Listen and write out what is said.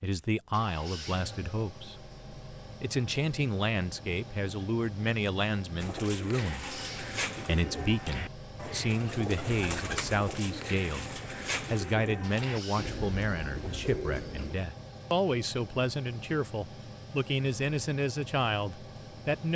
It is the Isle of Blasted Hopes. Its enchanting landscape has allured many a landsman to his ruin, and its beacon, seen through the haze of a southeast gale, has guided many a watchful mariner to shipwreck and death. Always so pleasant and cheerful, looking as innocent as a child, that